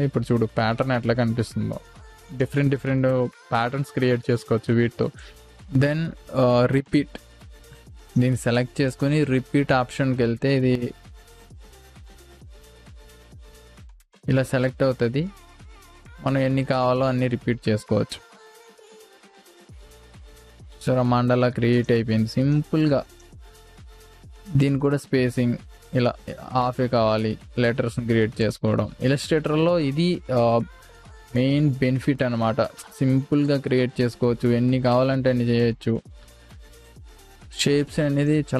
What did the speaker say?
ఇప్పుడు చూడు ప్యాటర్న్ ఎట్లా కనిపిస్తుందో, డిఫరెంట్ ప్యాటర్న్స్ క్రియేట్ చేసుకోవచ్చు వీటితో. దెన్ రిపీట్, దీన్ని సెలెక్ట్ చేసుకొని రిపీట్ ఆప్షన్కి వెళ్తే ఇది ఇలా సెలెక్ట్ అవుతుంది. మనం ఎన్ని కావాలో అన్ని రిపీట్ చేసుకోవచ్చు. సో మండలా క్రియేట్ అయిపోయింది సింపుల్గా. దీని కూడా స్పేసింగ్ ఇలా హాఫే కావాలి, లెటర్స్ని క్రియేట్ చేసుకోవడం. ఇలస్ట్రేటర్లో ఇది మెయిన్ బెనిఫిట్ అనమాట. సింపుల్గా క్రియేట్ చేసుకోవచ్చు, ఎన్ని కావాలంటే అన్ని చేయొచ్చు. షేప్స్ అనేది చాలా